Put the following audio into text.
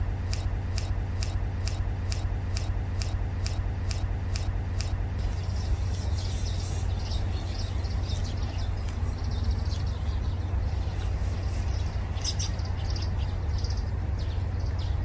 (no speech)